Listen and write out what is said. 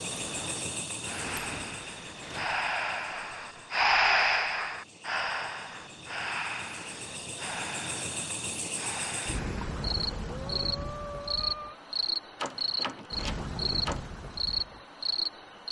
(no speech)